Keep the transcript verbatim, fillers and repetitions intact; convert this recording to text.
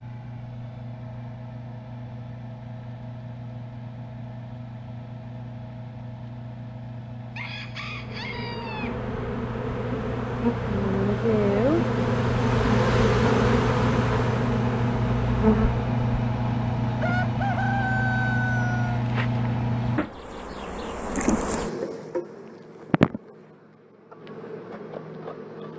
Meu Deus.